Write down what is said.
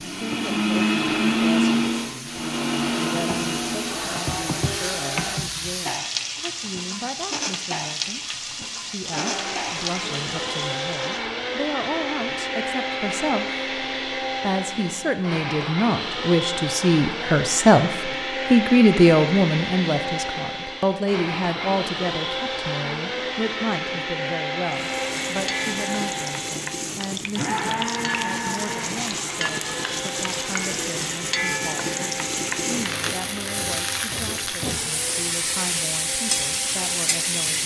What do you mean by that, Mr. Morgan? He asked, blushing up to her hair. They are all out, except herself. As he certainly did not wish to see herself, he greeted the old woman and left his card. The old lady had altogether kept Mary. It might have been very well, but she had not done so, and Mrs. Mason had more than once said that that kind of thing was impossible. He knew that Mary was to grasp her to the time-born people that were of no